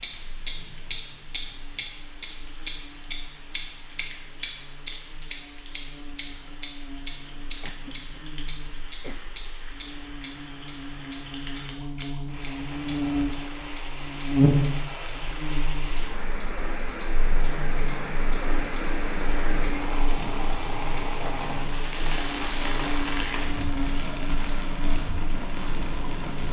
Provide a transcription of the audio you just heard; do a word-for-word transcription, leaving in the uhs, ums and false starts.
(no speech)